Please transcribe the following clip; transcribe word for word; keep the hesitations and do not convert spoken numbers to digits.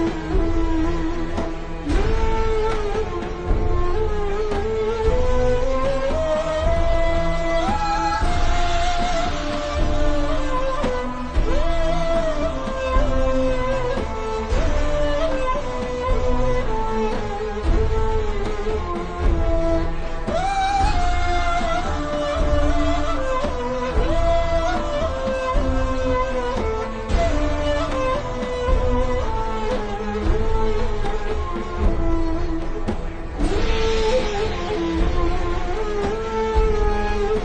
(no speech)